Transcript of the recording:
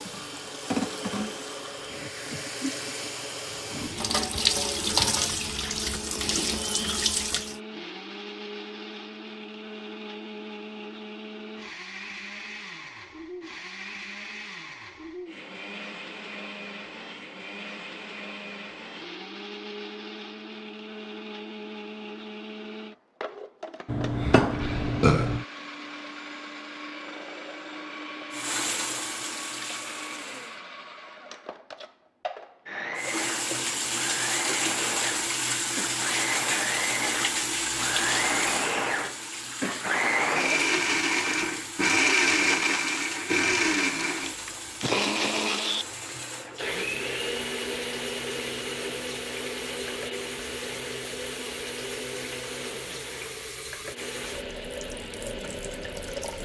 (no speech)